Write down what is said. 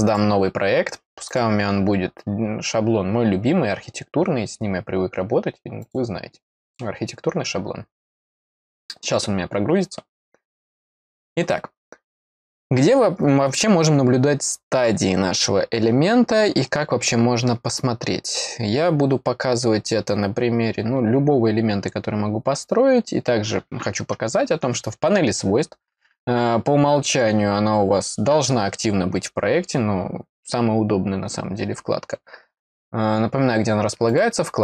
Создам новый проект, пускай у меня он будет шаблон мой любимый, архитектурный, с ним я привык работать, вы знаете, архитектурный шаблон. Сейчас он у меня прогрузится. Итак, где мы вообще можем наблюдать стадии нашего элемента и как вообще можно посмотреть? Я буду показывать это на примере любого элемента, который могу построить, и также хочу показать о том, что в панели свойств по умолчанию она у вас должна активно быть в проекте, но самая удобная на самом деле вкладка. Напоминаю, где она располагается.